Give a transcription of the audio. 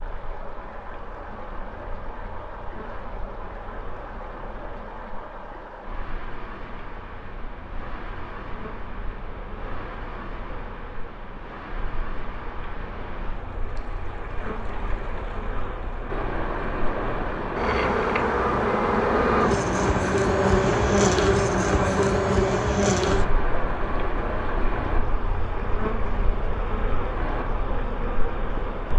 (no speech)